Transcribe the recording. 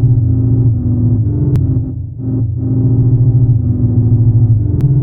(no speech)